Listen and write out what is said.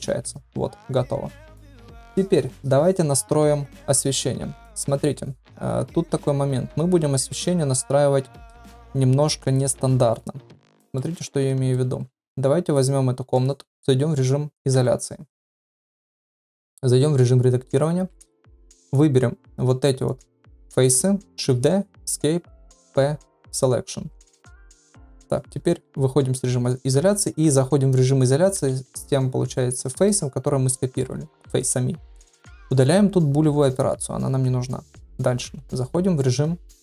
получается. Вот, готово. Теперь давайте настроим освещение. Смотрите, тут такой момент. Мы будем освещение настраивать немножко нестандартно. Смотрите, что я имею в виду. Давайте возьмем эту комнату, зайдем в режим изоляции. Зайдем в режим редактирования. Выберем вот эти вот фейсы, Shift-D, Escape, P, Selection. Так, теперь выходим с режима изоляции и заходим в режим изоляции с тем, получается, фейсом, который мы скопировали, фейсами. Удаляем тут булевую операцию, она нам не нужна. Дальше заходим в режим